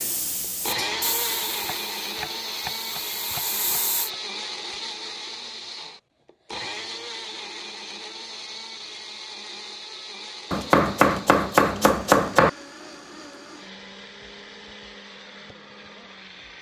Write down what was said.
(no speech)